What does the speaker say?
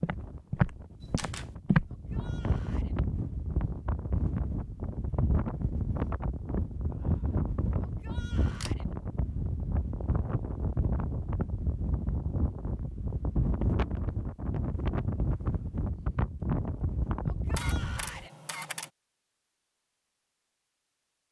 (no speech)